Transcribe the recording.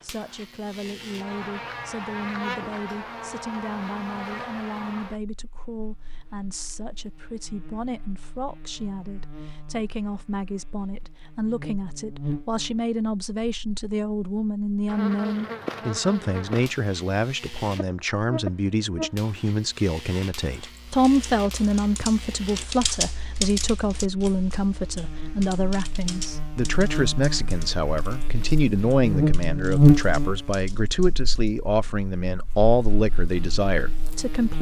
"Such a clever little lady," said the woman with the baby, sitting down by Maggie and allowing the baby to crawl. "And such a pretty bonnet and frock," she added, taking off Maggie's bonnet and looking at it, while she made an observation to the old woman in the unknown. "In some things, nature has lavished upon them charms and beauties which no human skill can imitate." Tom felt in an uncomfortable flutter as he took off his woolen comforter and other wrappings. The treacherous Mexicans, however, continued annoying the commander of the trappers by gratuitously offering the men all the liquor they desired. To complete